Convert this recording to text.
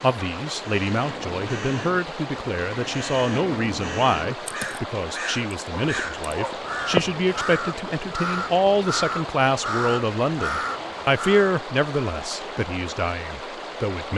Of these, Lady Mountjoy had been heard to declare that she saw no reason why, because she was the minister's wife, she should be expected to entertain all the second-class world of London. I fear, nevertheless, that he is dying, though it